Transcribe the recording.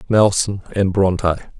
Nelson, and Bronte.